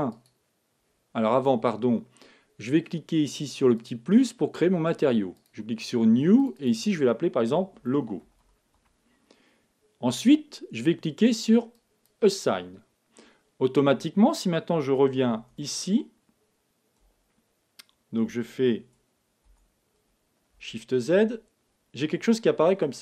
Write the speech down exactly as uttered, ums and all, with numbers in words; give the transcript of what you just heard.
Alors avant, pardon, je vais cliquer ici sur le petit plus pour créer mon matériau. Je clique sur New et ici je vais l'appeler par exemple logo. Ensuite, je vais cliquer sur Assign. Automatiquement, si maintenant je reviens ici, donc je fais Shift Z, j'ai quelque chose qui apparaît comme ça.